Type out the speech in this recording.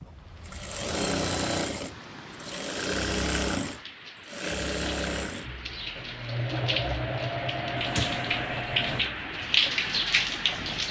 (no speech)